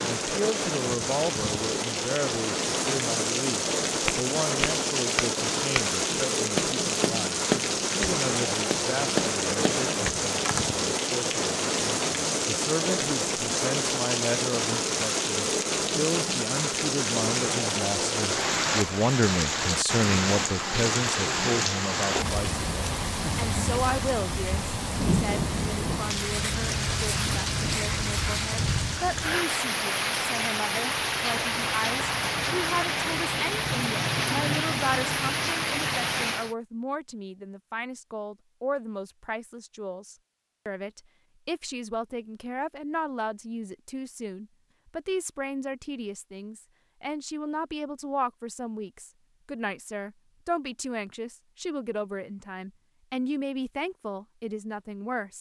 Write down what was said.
The field to the revolver were invariably secured on the leaf, for one naturally could contain the certain people's lives, even under the exasperating circumstances of the torture. The servant who presents my letter of introduction fills the untutored mind of his master with wonderment concerning what the peasants have told him about fighting. And so I will, dearest, he said, leaning fondly over her and stroking back the hair from her forehead. But Lucy, dear, said her mother, wiping her eyes, you haven't told us anything yet. My little daughter's confidence and affection are worth more to me than the finest gold or the most priceless jewels. Of it, if she is well taken care of and not allowed to use it too soon. But these sprains are tedious things, and she will not be able to walk for some weeks. Good night, sir. Don't be too anxious. She will get over it in time, and you may be thankful it is nothing worse.